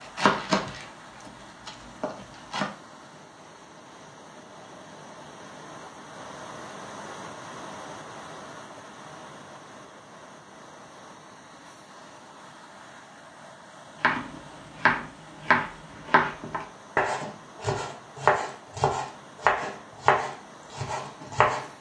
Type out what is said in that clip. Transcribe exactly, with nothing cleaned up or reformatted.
(no speech)